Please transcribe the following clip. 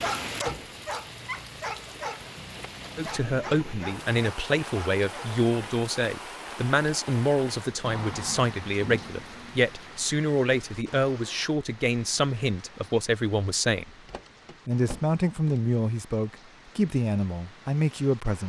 Spoke to her openly and in a playful way of your D'Orsay. The manners and morals of the time were decidedly irregular, yet sooner or later the Earl was sure to gain some hint of what everyone was saying. And dismounting from the mule he spoke, "Keep the animal, I make you a present."